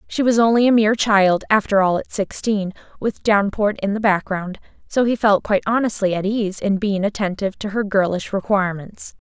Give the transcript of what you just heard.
She was only a mere child, after all, at 16, with Downport in the background, so he felt quite honestly at ease in being attentive to her girlish requirements.